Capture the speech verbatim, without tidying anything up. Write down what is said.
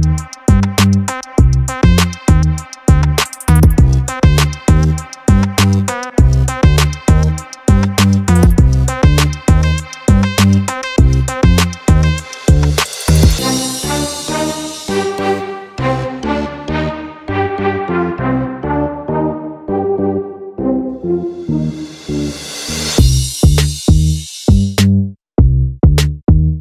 (no speech)